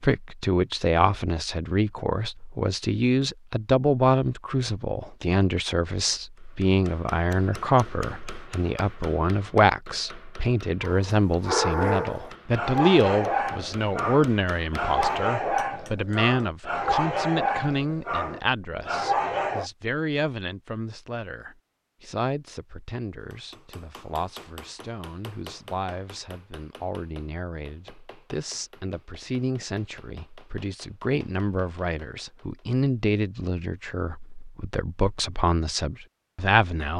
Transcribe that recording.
trick to which they oftenest had recourse was to use a double-bottomed crucible, the undersurface being of iron or copper, and the upper one of wax, painted to resemble the same metal. That Delisle was no ordinary impostor, but a man of consummate cunning and address, is very evident from this letter. Besides the pretenders to the Philosopher's Stone, whose lives have been already narrated, this and the preceding century produced a great number of writers who inundated literature with their books upon the subject. Of Avenel,